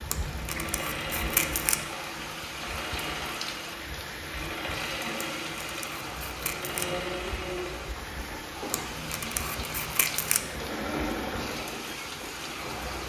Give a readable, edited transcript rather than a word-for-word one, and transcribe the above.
(no speech)